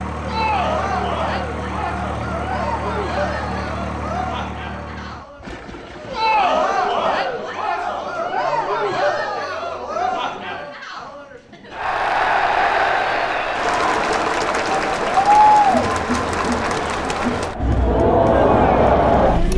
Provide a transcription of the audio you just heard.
(no speech)